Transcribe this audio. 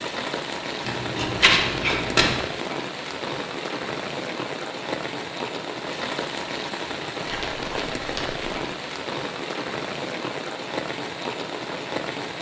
(no speech)